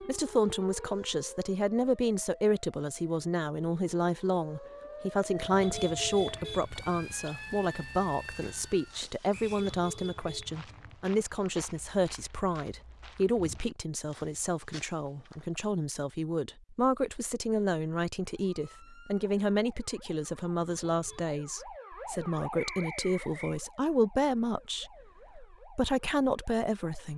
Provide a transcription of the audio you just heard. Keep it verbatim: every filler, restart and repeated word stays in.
Mister Thornton was conscious that he had never been so irritable as he was now in all his life long. He felt inclined to give a short, abrupt answer, more like a bark than a speech, to everyone that asked him a question, and this consciousness hurt his pride. He had always piqued himself on his self-control, and control himself he would. Margaret was sitting alone writing to Edith, and giving her many particulars of her mother's last days. Said Margaret in a tearful voice, "I will bear much, but I cannot bear everything.